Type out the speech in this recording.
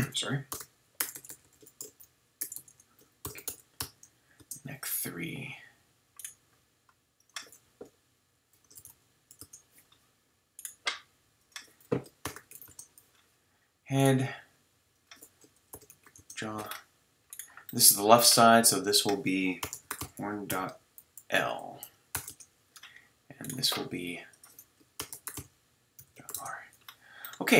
sorry. Neck 3. Head, jaw. This is the left side, so this will be horn.L. And this will be .R. Okay.